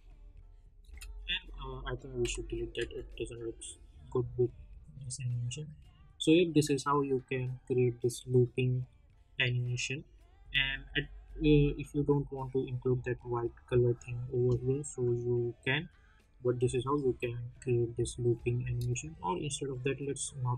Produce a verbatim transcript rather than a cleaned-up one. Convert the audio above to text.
And uh, I think we should delete that. It doesn't look good with this animation. So if this is how you can create this looping animation, and at, uh, if you don't want to include that white color thing over here, so you can, but this is how you can create this looping animation. Or instead of that, let's not